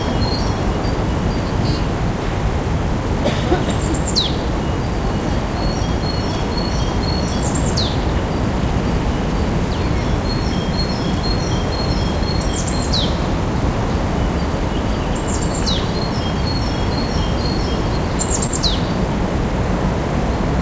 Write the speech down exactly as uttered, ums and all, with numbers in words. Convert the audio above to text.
(no speech)